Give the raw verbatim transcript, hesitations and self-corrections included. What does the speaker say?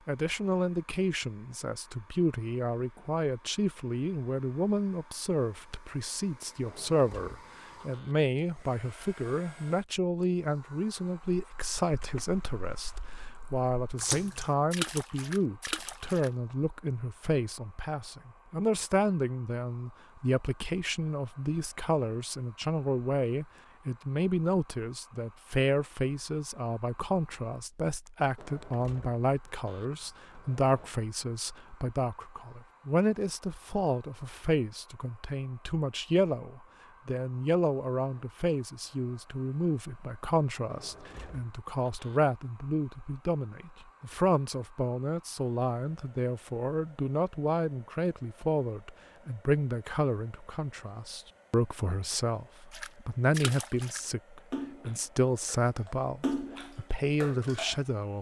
Additional indications as to beauty are required chiefly where the woman observed precedes the observer, and may, by her figure, naturally and reasonably excite his interest, while at the same time it would be rude to turn and look in her face on passing. Understanding, then, the application of these colors in a general way, it may be noticed that fair faces are by contrast best acted on by light colors, and dark faces by darker color. When it is the fault of a face to contain too much yellow, then yellow around the face is used to remove it by contrast, and to cause the red and blue to predominate. The fronts of bonnets so lined, therefore, do not widen greatly forward and bring their color into contrast. Work for herself. But Nanny had been sick, and still sat about, a pale little shadow of